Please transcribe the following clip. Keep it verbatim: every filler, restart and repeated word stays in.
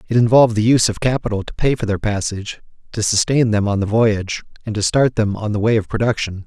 It involved the use of capital to pay for their passage, to sustain them on the voyage, and to start them on the way of production.